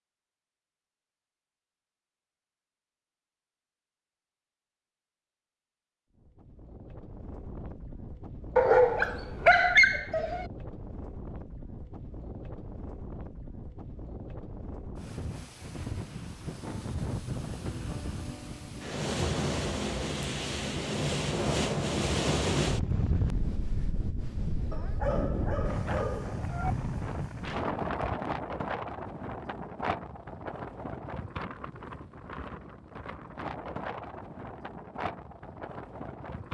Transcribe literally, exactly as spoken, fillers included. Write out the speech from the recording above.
(no speech)